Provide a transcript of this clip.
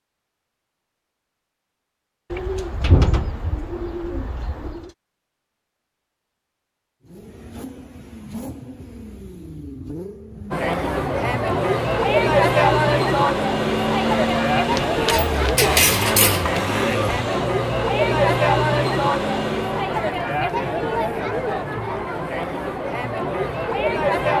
(no speech)